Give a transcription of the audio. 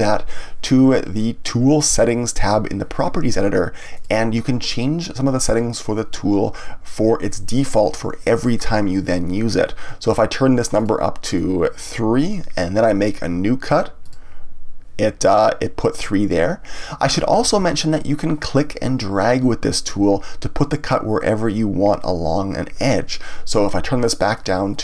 that to the tool settings tab in the properties editor, and you can change some of the settings for the tool for its default for every time you then use it. So if I turn this number up to 3 and then I make a new cut, it put 3 there. I should also mention that you can click and drag with this tool to put the cut wherever you want along an edge. So if I turn this back down